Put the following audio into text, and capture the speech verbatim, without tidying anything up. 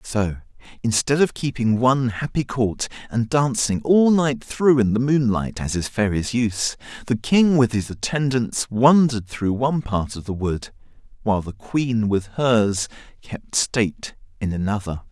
So, instead of keeping one happy court and dancing all night through in the moonlight as is fairies' use, the king with his attendants wandered through one part of the wood, while the queen with hers kept state in another.